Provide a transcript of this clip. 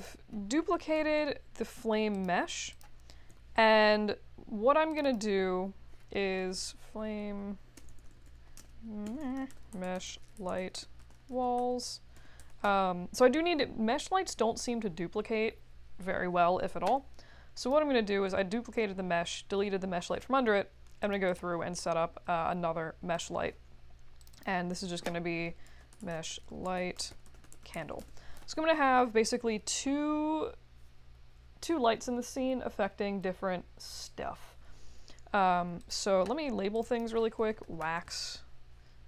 duplicated the flame mesh, and what I'm gonna do is flame mesh light walls. So I do need it. Mesh lights don't seem to duplicate very well, if at all. So what I'm gonna do is I duplicated the mesh, deleted the mesh light from under it. I'm gonna go through and set up another mesh light. And this is just gonna be mesh light candle. So I'm gonna have basically two lights in the scene affecting different stuff. So let me label things really quick. Wax